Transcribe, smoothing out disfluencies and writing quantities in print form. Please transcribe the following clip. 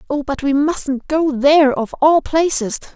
Oh, but we mustn't go there, of all places.